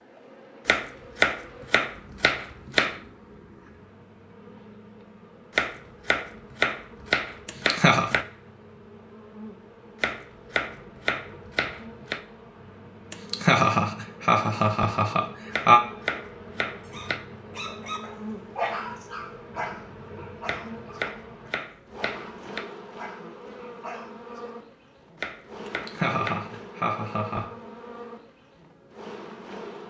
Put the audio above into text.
(no speech)